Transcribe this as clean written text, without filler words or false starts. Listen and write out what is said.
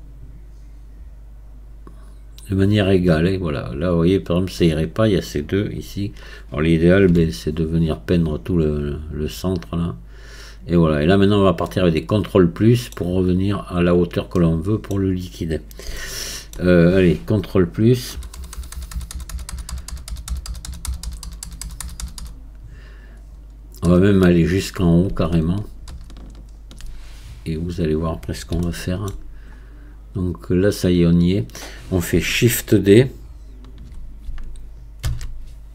de manière égale. Et voilà, là vous voyez par exemple ça irait pas, il y a ces deux ici. Alors l'idéal c'est de venir peindre tout le centre là. Et voilà, et là maintenant on va partir avec des contrôles plus pour revenir à la hauteur que l'on veut pour le liquide. Allez, contrôle plus. On va même aller jusqu'en haut carrément. Et vous allez voir après ce qu'on va faire. Donc là ça y est, on y est. On fait Shift D.